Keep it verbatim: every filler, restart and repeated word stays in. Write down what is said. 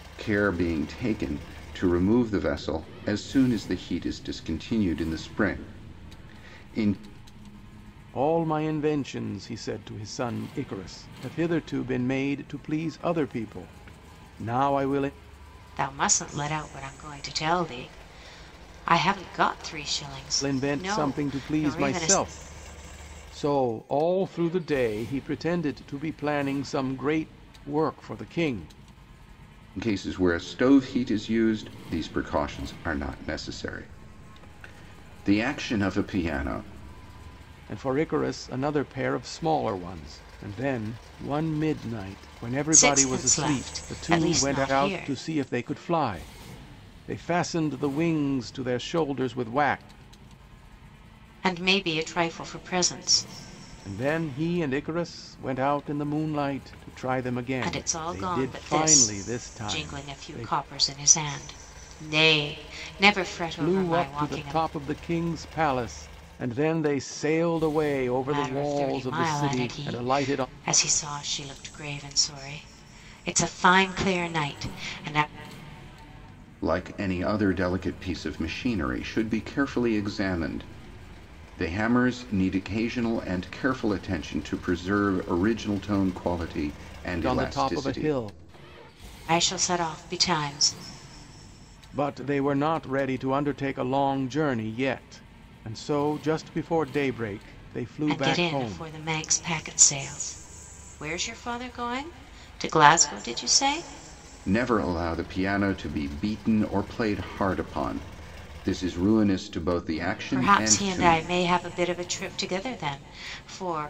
care being taken to remove the vessel as soon as the heat is discontinued in the spring. In All my inventions, he said to his son Icarus, have hitherto been made to please other people. Now I will... Thou mustn't let out what I'm going to tell thee. I haven't got three shillings. I'll invent no, something to please myself. So, all through the day, he pretended to be planning some great work for the king. In cases where a stove heat is used, these precautions are not necessary. The action of a piano. And for Icarus, another pair of smaller ones. And then, one midnight, when everybody was asleep, the two went out here. to see if they could fly. They fastened the wings to their shoulders with wax. And maybe a trifle for presents. And then he and Icarus went out in the moonlight to try them again. And it's all they gone did but finally this, this time. Jingling a few they coppers in his hand. Nay, never fret over my walking. Flew up to the top of the king's palace, and then they sailed away over the walls of the city he, and alighted on... As he saw, she looked grave and sorry. It's a fine, clear night, and I... Like any other delicate piece of machinery, should be carefully examined. The hammers need occasional and careful attention to preserve original tone quality and on elasticity. On the top of a hill. I shall set off betimes. But they were not ready to undertake a long journey yet, and so just before daybreak they flew and back home. And get in before the Manx packet sails. Where's your father going? To Glasgow, did you say? Never allow the piano to be beaten or played hard upon. This is ruinous to both the action Perhaps and Perhaps he and I may have a bit of a trip together then, for